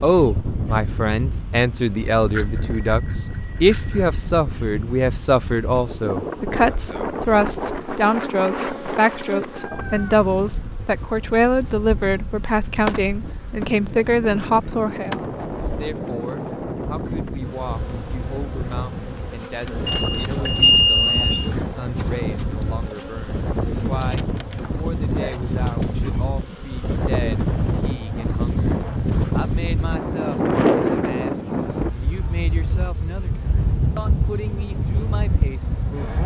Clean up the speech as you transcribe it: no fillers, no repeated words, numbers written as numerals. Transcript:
"Oh, my friend," answered the elder of the two ducks, "if you have suffered, we have suffered also." The cuts, thrusts, downstrokes, backstrokes, and doubles that Corchuelo delivered were past counting, and came thicker than hops or hail. "Therefore, how could we walk with you over mountains and deserts until we reached the land where the sun's rays no longer burn? Why, before the day was out we should all three be dead of fatigue and hunger." "I've made myself one kind of ass, and you've made yourself another kind. You keep on putting me through my paces for